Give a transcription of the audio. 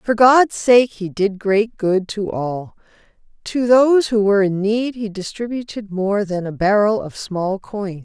For God's sake he did great good to all. To those who were in need he distributed more than a barrel of small coin.